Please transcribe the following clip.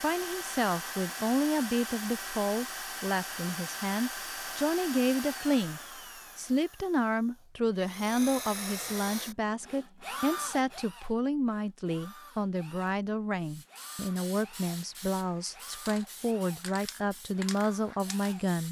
Finding himself with only a bit of the foal left in his hand, Johnny gave it a fling, slipped an arm through the handle of his lunch basket, and set to pulling mightily on the bridle rein. In a workman's blouse sprang forward right up to the muzzle of my gun.